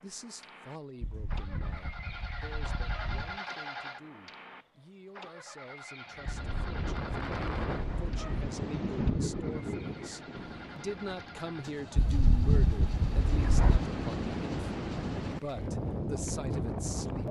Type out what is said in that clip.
This is folly, broken man. There is but one thing to do. Yield ourselves and trust to fortune. Fortune has little in store for us. We did not come here to do murder, at least not upon the infant, but the sight of it sleep.